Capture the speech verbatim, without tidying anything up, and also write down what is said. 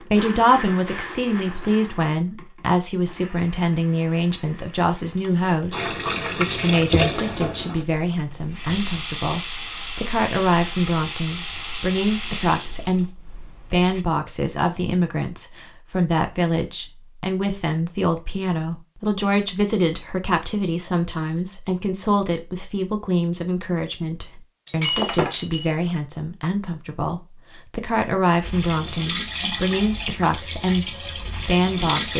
Major Dobbin was exceedingly pleased when, as he was superintending the arrangements of Joss's new house, which the Major insisted should be very handsome and comfortable, the cart arrived from Brompton, bringing the trucks and bandboxes of the immigrants from that village, and with them the old piano. Little George visited her captivity sometimes, and consoled it with feeble gleams of encouragement. Insisted should be very handsome and comfortable. The cart arrived from Brompton, bringing the trucks and bandboxes